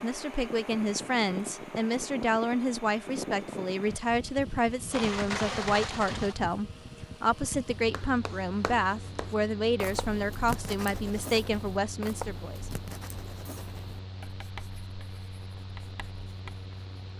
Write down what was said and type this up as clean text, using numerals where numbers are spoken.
Mr. Pickwick and his friends, and Mr. Dowler and his wife respectfully retired to their private sitting rooms at the White Hart Hotel, opposite the great pump room, Bath, where the waiters from their costume might be mistaken for Westminster boys.